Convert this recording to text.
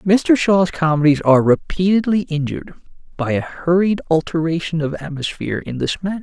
Mr. Shaw's comedies are repeatedly injured by a hurried alteration of atmosphere in this manner.